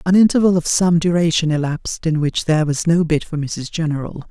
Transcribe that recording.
An interval of some duration elapsed in which there was no bid for Mrs. General.